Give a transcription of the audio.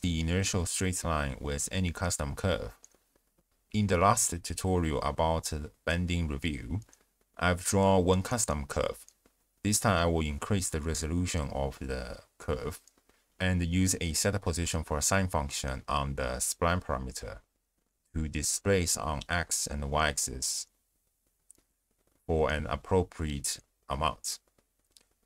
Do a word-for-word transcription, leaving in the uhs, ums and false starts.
the inertial straight line with any custom curve. In the last tutorial about bending review, I've drawn one custom curve. This time I will increase the resolution of the curve and use a set position for a sine function on the spline parameter to displace on x and y axis for an appropriate amount.